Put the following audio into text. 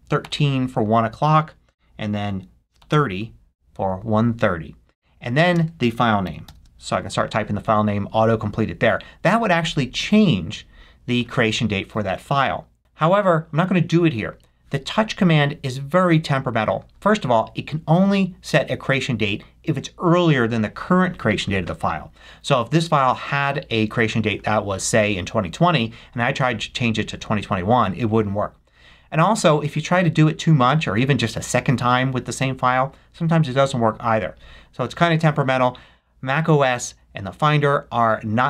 13 for 1 o'clock, and then 30 for 1:30. And then the file name. So I can start typing the file name, auto-complete it there. That would actually change the creation date for that file. However, I'm not going to do it here. The touch command is very temperamental. First of all, it can only set a creation date if it's earlier than the current creation date of the file. So if this file had a creation date that was, say, in 2020 and I tried to change it to 2021, it wouldn't work. And also, if you try to do it too much or even just a second time with the same file, sometimes it doesn't work either. So it's kind of temperamental. macOS and the Finder are not